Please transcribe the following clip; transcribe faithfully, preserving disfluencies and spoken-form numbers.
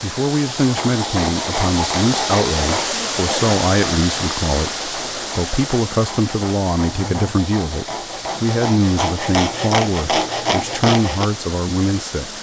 Before we had finished meditating upon this loose outrage, or so I at least would call it, though people accustomed to the law may take a different view of it, we had news of a thing far worse, which turned the hearts of our women sick.